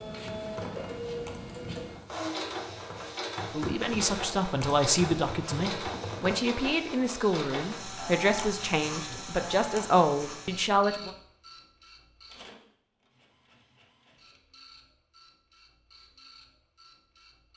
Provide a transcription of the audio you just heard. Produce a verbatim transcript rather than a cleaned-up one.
believe any such stuff until I see the docket to make. When she appeared in the schoolroom, her dress was changed, but just as old did Charlotte...